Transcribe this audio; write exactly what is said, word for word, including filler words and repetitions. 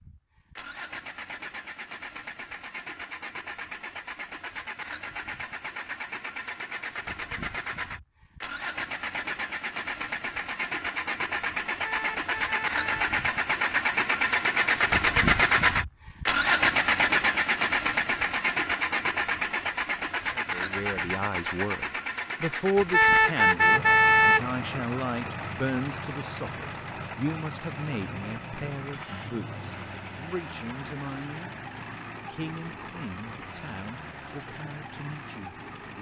Where the eyes were. Before this candle, which I shall light, burns to the socket, you must have made me a pair of boots, reaching to my knees. King and queen of the town will come out to meet you.